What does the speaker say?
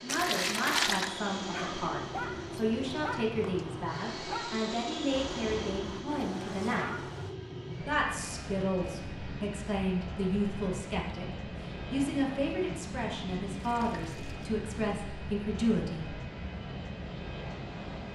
Mothers must have some of the part. So you shall take your baby's bath, and then you may carry baby home for the night. That's skittles, exclaimed the youthful skeptic, using a favorite expression of his father's to express incredulity.